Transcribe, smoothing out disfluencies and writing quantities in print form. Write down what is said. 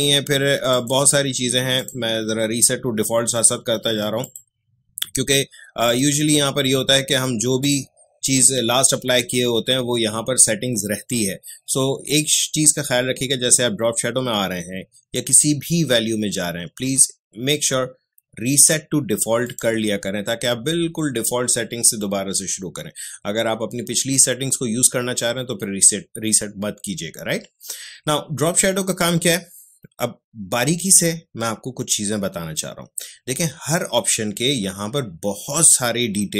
है। फिर बहुत सारी चीज़ें हैं, मैं ज़रा रीसेट टू डिफ़ॉल्ट साथ करता जा रहा हूँ, क्योंकि यूजुअली यहाँ पर ये होता है कि हम जो भी चीज़ लास्ट अप्लाई किए होते हैं वो यहाँ पर सेटिंग्स रहती है। सो एक चीज़ का ख्याल रखिएगा, जैसे आप ड्रॉप शैडो में आ रहे हैं या किसी भी वैल्यू में जा रहे हैं, please make sure reset to default कर लिया करें, ताकि आप बिल्कुल डिफ़ॉल्ट सेटिंग से दोबारा से शुरू करें। अगर आप अपनी पिछली सेटिंग्स को यूज़ करना चाह रहे हैं तो फिर रीसेट मत कीजिएगा, राइट। नाउ ड्रॉप शैडो का काम क्या है, अब बारीकी से मैं आपको कुछ चीज़ें बताना चाह रहा हूँ। देखें, हर ऑप्शन के यहाँ पर बहुत सारी डिटेल